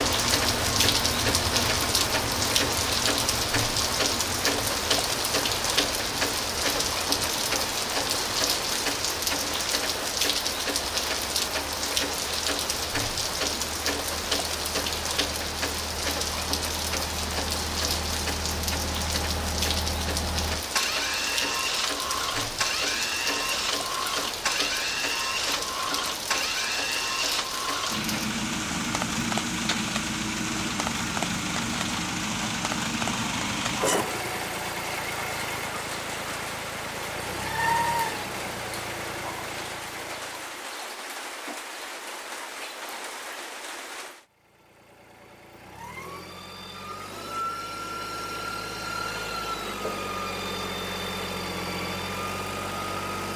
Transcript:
(no speech)